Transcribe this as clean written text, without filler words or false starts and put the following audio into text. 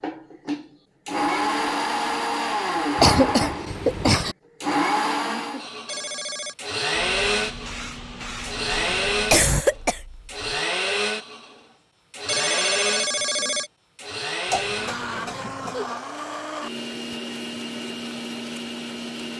(no speech)